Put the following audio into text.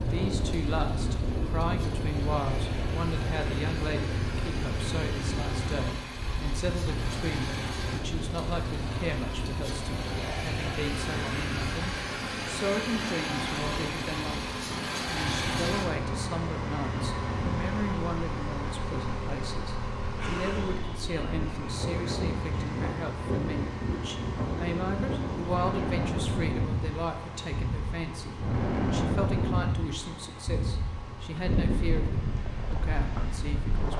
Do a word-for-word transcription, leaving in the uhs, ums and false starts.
These two last, crying between whiles, wondered how the young lady could keep up sewing this last day, and settled it between them that she was not likely to care much for Helston, having been so long in London. Sorrow and dreams was more heavy than life, and as she fell away to slumber at nights, her memory wandered in all its pleasant places. She never would conceal anything seriously affecting her health from me, would she? Eh, Margaret? The wild, adventurous freedom of their life had taken her fancy, and she felt inclined to wish them success. She had no fear of them. Look out and see if it was